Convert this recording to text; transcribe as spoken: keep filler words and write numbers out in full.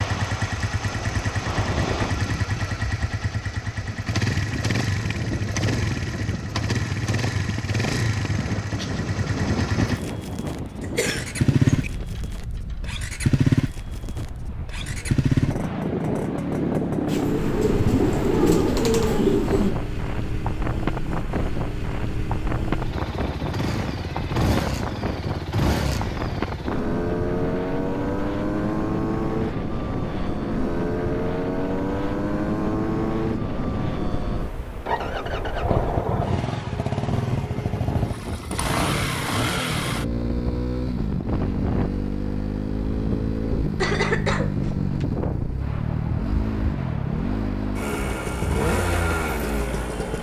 (no speech)